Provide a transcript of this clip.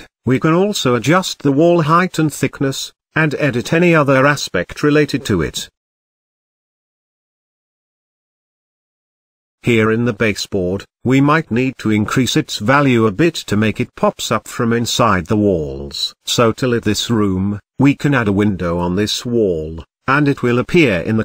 We can also adjust the wall height and thickness, and edit any other aspect related to it. Here in the baseboard, we might need to increase its value a bit to make it pops up from inside the walls. So to lit this room, we can add a window on this wall, and it will appear in the